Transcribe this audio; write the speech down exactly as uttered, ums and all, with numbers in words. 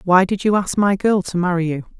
Why did you ask my girl to marry you?